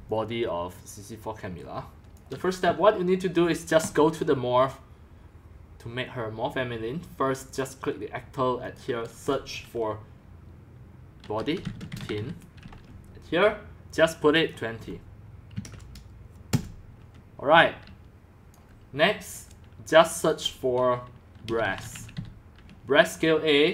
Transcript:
body of CC4 Camilla. The first step, what you need to do is just go to the morph to make her more feminine. First, just click the Actel at here, search for body, thin. At here, just put it 20. Alright. Next, just search for breast. Breast scale A,